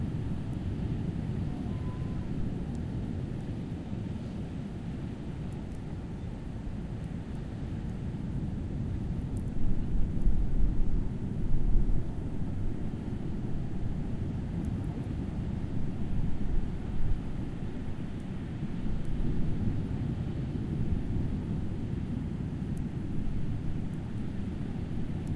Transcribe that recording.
(no speech)